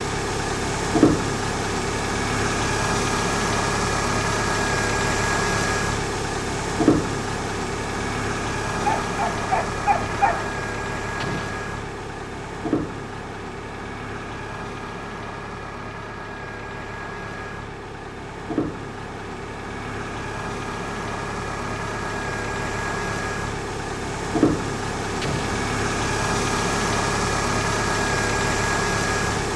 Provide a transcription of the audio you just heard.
(no speech)